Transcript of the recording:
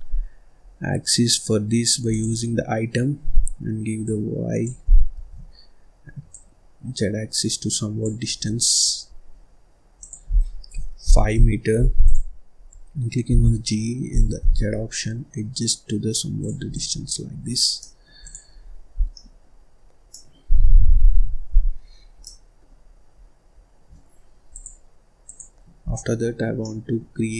axis for this by using the item and give the y z axis to somewhat distance 5 meter, and clicking on the G in the Z option, adjust to the somewhat the distance like this. After that I want to create